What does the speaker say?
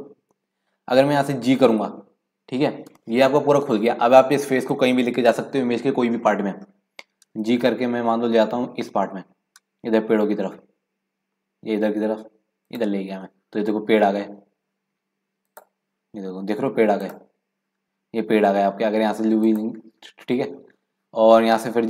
अगर मैं यहाँ से जी करूंगा, ठीक है, ये आपका पूरा खुल गया। अब आप इस फेस को कहीं भी लेके जा सकते हो इमेज के कोई भी पार्ट में। जी करके मैं मान लो जाता हूँ इस पार्ट में, इधर पेड़ों की तरफ, ये इधर की तरफ, इधर ले गया मैं, तो ये देखो पेड़ आ गए, ये देखो देख रहे हो पेड़ आ गए, ये पेड़ आ गए आपके। अगर यहाँ से लूविंग, ठीक है, और यहाँ से फिर